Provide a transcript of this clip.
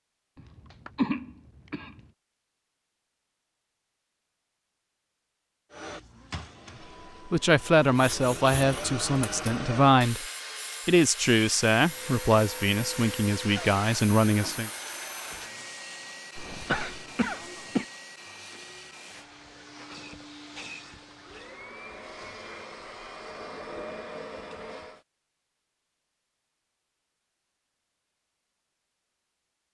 Which I flatter myself I have to some extent divined. "It is true, sir," replies Venus, winking his weak eyes and running his finger.